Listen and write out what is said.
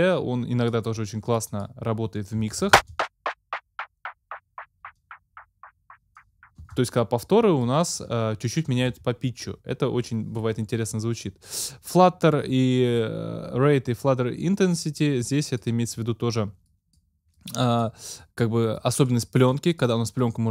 Он иногда тоже очень классно работает в миксах. То есть, когда повторы у нас чуть-чуть меняют по питчу. Это очень, бывает, интересно звучит. Flutter и Rate и Flutter Intensity, здесь это имеется в виду тоже как бы особенность пленки, когда у нас пленка может